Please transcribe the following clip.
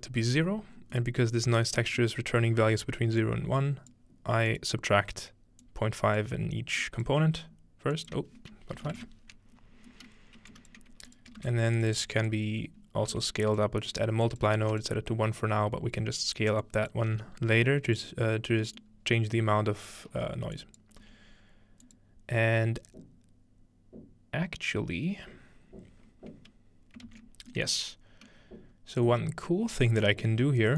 to be 0. And because this nice texture is returning values between 0 and 1, I subtract 0.5 in each component first. Oh, 0.5. And then this can be also scaled up. We'll just add a multiply node, set it to 1 for now, but we can just scale up that one later to just change the amount of noise. And actually, yes. So one cool thing that I can do here